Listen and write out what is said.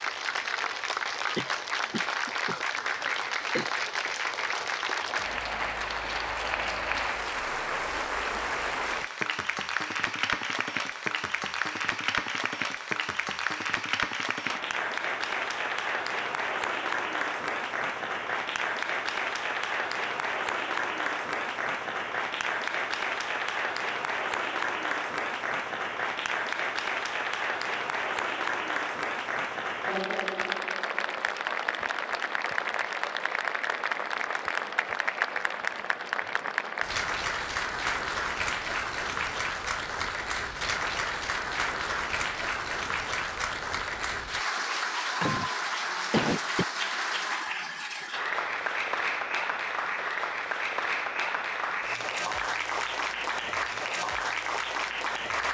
(no speech)